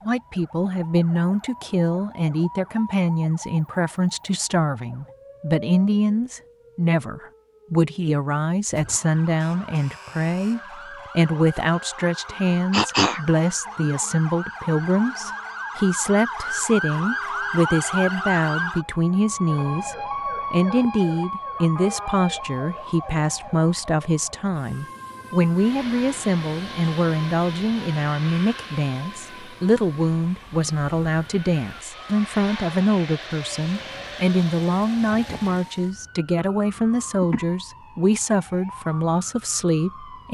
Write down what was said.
White people have been known to kill and eat their companions in preference to starving, but Indians, never. Would he arise at sundown and pray, and with outstretched hands bless the assembled pilgrims? He slept sitting, with his head bowed between his knees, and indeed, in this posture he passed most of his time. When we had reassembled and were indulging in our mimic dance, Little Wound was not allowed to dance in front of an older person, and in the long night marches to get away from the soldiers, we suffered from loss of sleep